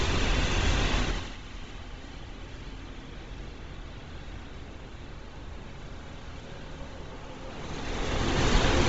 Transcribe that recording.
(no speech)